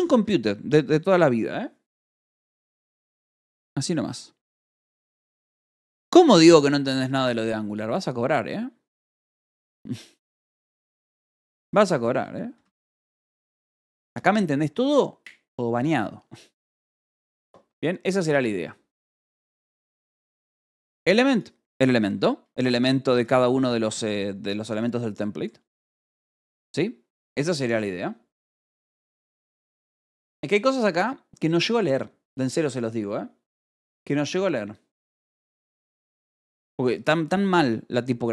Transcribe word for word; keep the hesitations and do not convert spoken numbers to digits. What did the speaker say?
un computer de, de toda la vida, ¿eh? Así nomás. ¿Cómo digo que no entendés nada de lo de Angular? Vas a cobrar, ¿eh? Vas a cobrar, ¿eh? Acá me entendés todo o bañado. Bien, esa será la idea. Element. El elemento. El elemento de cada uno de los, eh, de los elementos del template. ¿Sí? Esa sería la idea. Es que hay cosas acá que no llego a leer. De en serio se los digo, ¿eh? Que no llego a leer. Porque tan, tan mal la tipografía.